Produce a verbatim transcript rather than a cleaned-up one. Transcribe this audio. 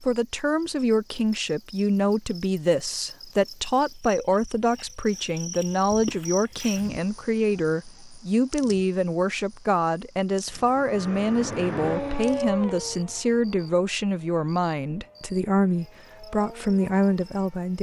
For the terms of your kingship you know to be this, that taught by orthodox preaching the knowledge of your King and Creator, you believe and worship God, and as far as man is able, pay him the sincere devotion of your mind. To the army brought from the island of Elba in